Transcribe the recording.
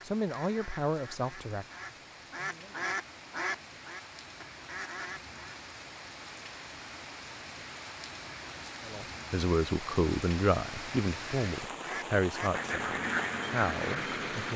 Summon all your power of self-direct. His words were cold and dry, even formal. Harry's heart sank. How?